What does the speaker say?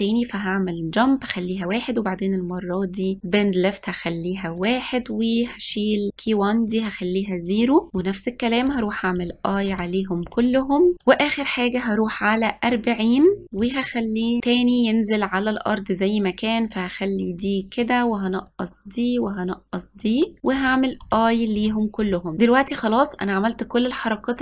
تاني، فهعمل جامب هخليها 1 وبعدين المرة دي بند ليفت هخليها 1 وهشيل كي 1 دي هخليها 0 ونفس الكلام هروح اعمل اي عليهم كلهم. واخر حاجة هروح على 40 وهخليه تاني ينزل على الارض زي ما كان، فهخلي دي كده وهنقص دي وهنقص دي وهعمل اي ليهم كلهم. دلوقتي خلاص انا عملت كل الحركات